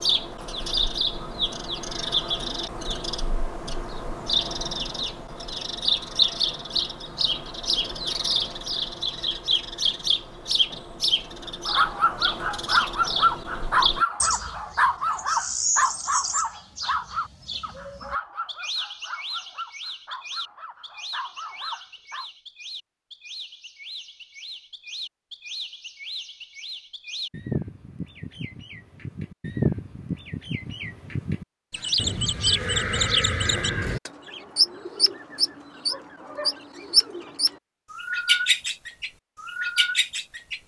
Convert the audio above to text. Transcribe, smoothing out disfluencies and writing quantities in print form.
(no speech)